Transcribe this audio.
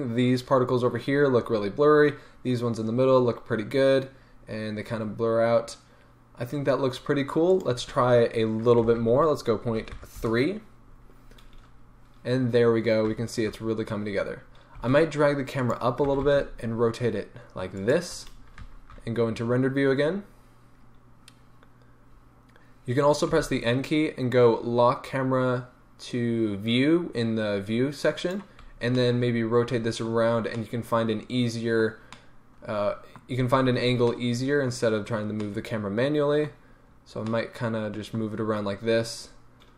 These particles over here look really blurry. These ones in the middle look pretty good, and they kind of blur out. I think that looks pretty cool. Let's try a little bit more. Let's go 0.3. And there we go. We can see it's really coming together. I might drag the camera up a little bit and rotate it like this and go into rendered view again. You can also press the N key and go lock camera to view in the view section, and then maybe rotate this around, and you can find an easier angle easier instead of trying to move the camera manually. So I might kind of just move it around like this.